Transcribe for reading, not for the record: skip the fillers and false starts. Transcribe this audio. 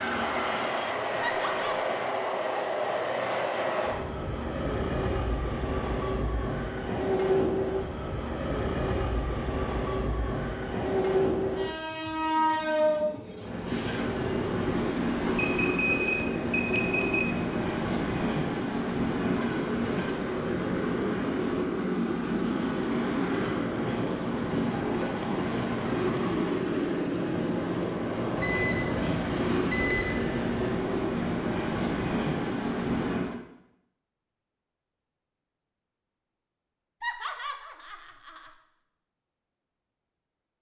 (no speech)